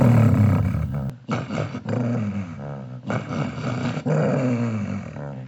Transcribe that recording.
(no speech)